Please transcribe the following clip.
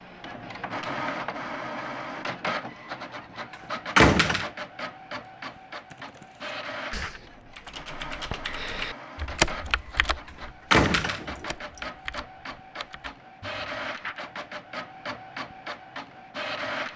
(no speech)